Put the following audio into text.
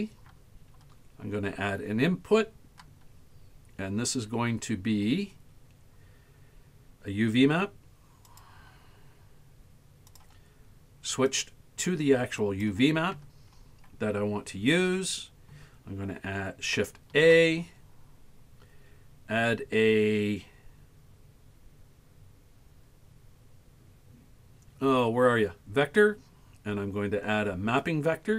I'm going to add an input, and this is going to be a UV map switched to the actual UV map that I want to use. I'm going to add Shift A, add a, where are you? Vector, and I'm going to add a mapping vector.